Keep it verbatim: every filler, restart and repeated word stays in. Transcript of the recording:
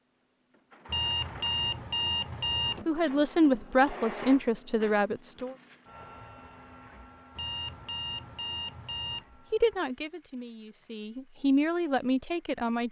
who had listened with breathless interest to the rabbit's story. "He did not give it to me, you see. He merely let me take it on my